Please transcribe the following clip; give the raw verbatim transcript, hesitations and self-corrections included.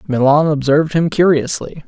Milan observed him curiously.